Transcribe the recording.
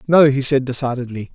No, he said decidedly.